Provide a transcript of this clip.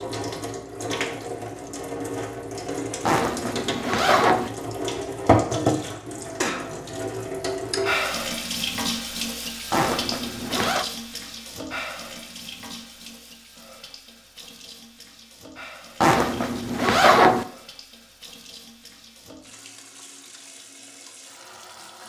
(no speech)